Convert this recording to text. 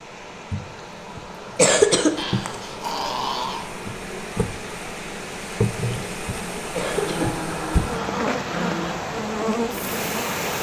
(no speech)